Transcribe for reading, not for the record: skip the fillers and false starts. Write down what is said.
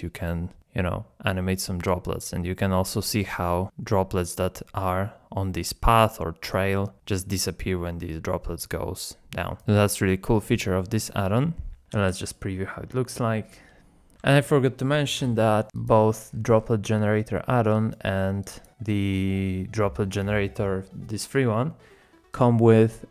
you can, you know, animate some droplets, and you can also see how droplets that are on this path or trail just disappear when these droplets goes down. So that's really cool feature of this add-on. And let's just preview how it looks like. And I forgot to mention that both droplet generator add-on and the droplet generator, this free one, come with